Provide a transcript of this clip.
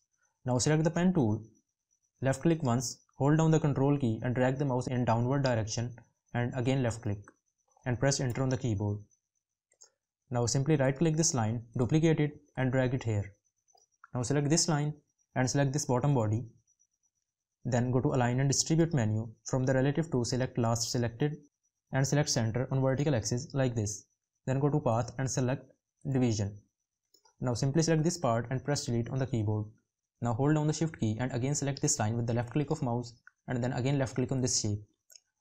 Now select the pen tool, left click once, hold down the control key and drag the mouse in downward direction and again left click and press enter on the keyboard. Now simply right click this line, duplicate it and drag it here. Now select this line and select this bottom body. Then go to Align and Distribute menu. From the relative to select last selected and select center on vertical axis like this. Then go to Path and select Division. Now simply select this part and press delete on the keyboard. Now hold down the shift key and again select this line with the left click of mouse and then again left click on this shape.